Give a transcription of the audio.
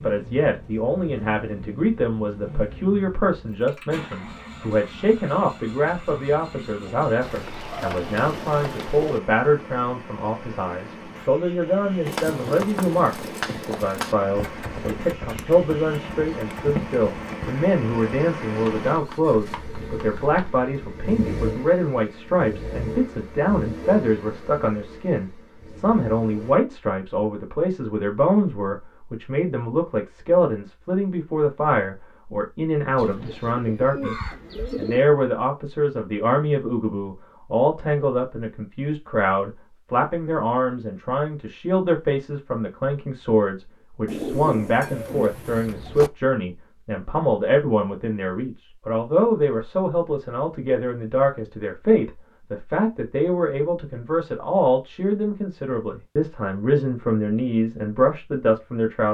But as yet, the only inhabitant to greet them was the peculiar person just mentioned, who had shaken off the grasp of the officers without effort, and was now trying to pull the battered frowns from off his eyes. "Shoulder your gun and stand ready to mark," advised Files. They picked up, held the gun straight, and stood still. The men who were dancing were without clothes, but their black bodies were painted with red and white stripes, and bits of down and feathers were stuck on their skin. Some had only white stripes all over the places where their bones were, which made them look like skeletons flitting before the fire, or in and out of the surrounding darkness. And there were the officers of the army of Oogaboo, all tangled up in a confused crowd, flapping their arms and trying to shield their faces from the clanking swords, which swung back and forth during the swift journey, and pummeled everyone within their reach. But although they were so helpless and altogether in the dark as to their fate, the fact that they were able to converse at all cheered them considerably. This time risen from their knees and brushed the dust from their trousers.